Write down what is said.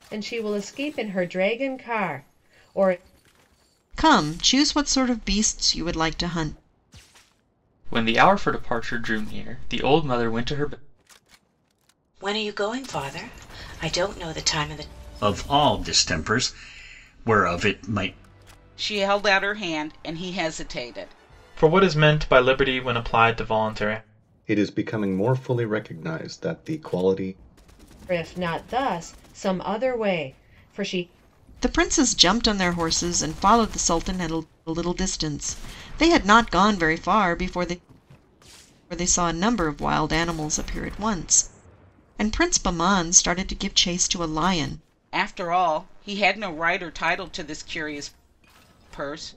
and she will escape in her dragon car. Or come, choose what sort of beasts you would like to hunt. When the hour for departure drew near, the old mother went to her bed. When are you going, father? I don't know the time of all distempers, whereof it might. She held out her hand, and he hesitated. For what is meant by liberty when applied to voluntary? It is becoming more fully recognized that the quality, if not thus, some other way, for she. The princes jumped on their horses and followed the Sultan at a little distance. They had not gone very far before they saw a number of wild animals appear at once, and Prince Bahman started to give chase to a lion. After all, he had no right or title to this curious purse.